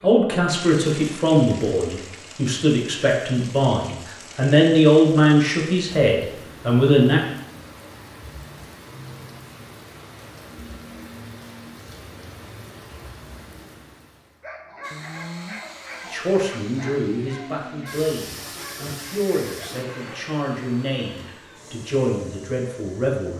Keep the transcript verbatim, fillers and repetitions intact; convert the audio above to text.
Old Caspar took it from the boy, who stood expectant by, and then the old man shook his head, and with a knack horseman drew his battle blade, and furious every charger neighed to join the dreadful revelry.